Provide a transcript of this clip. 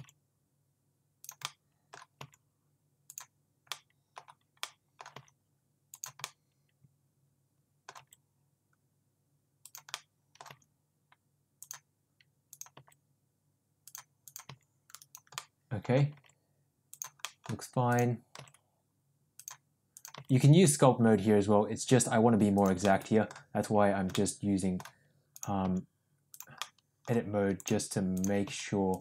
Okay, looks fine. You can use sculpt mode here as well. It's just I want to be more exact here. That's why I'm just using edit mode just to make sure